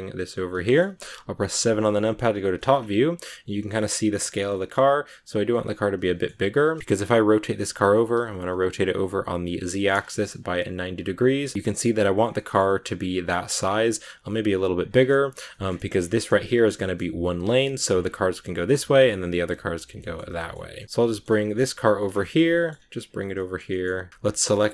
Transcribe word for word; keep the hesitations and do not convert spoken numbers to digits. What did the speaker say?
this over here. I'll press seven on the numpad to go to top view. You can kind of see the scale of the car. So I do want the car to be a bit bigger, because if I rotate this car over, I'm going to rotate it over on the z-axis by ninety degrees. You can see that I want the car to be that size, or maybe a little bit bigger, um, because this right here is going to be one lane. So the cars can go this way and then the other cars can go that way. So I'll just bring this car over here, just bring it over here. Let's select